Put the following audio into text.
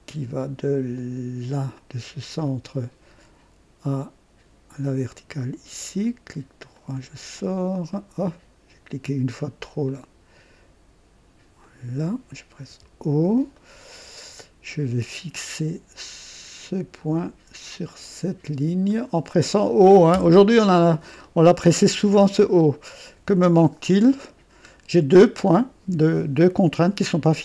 qui va de là, de ce centre à la verticale ici. Clic droit, je sors. Oh, j'ai cliqué une fois trop là. Là, je presse O. Je vais fixer ce point sur cette ligne en pressant O. Hein. Aujourd'hui, on l'a pressé souvent ce O. Que me manque-t-il? J'ai 2 points, deux contraintes qui ne sont pas